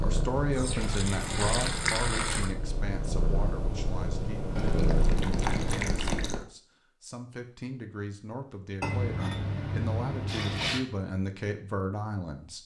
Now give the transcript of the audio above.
Our story opens in that broad, far-reaching expanse of water which lies deep in hemispheres, some 15 degrees north of the equator, in the latitude of Cuba and the Cape Verde Islands.